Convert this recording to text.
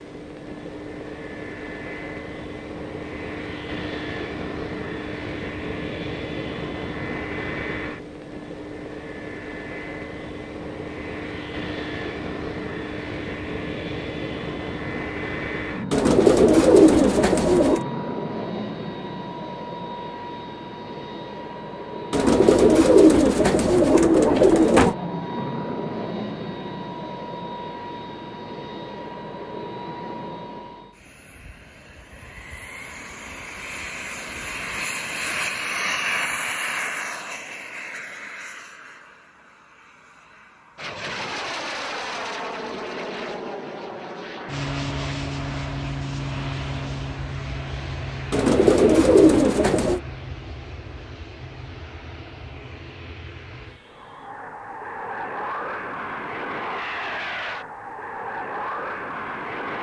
(no speech)